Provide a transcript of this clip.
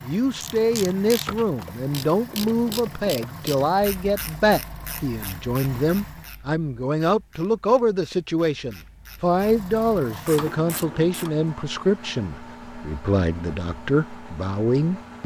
You stay in this room and don't move a peg till I get back," he enjoined them. "I'm going out to look over the situation." $5 for the consultation and prescription," replied the doctor, bowing.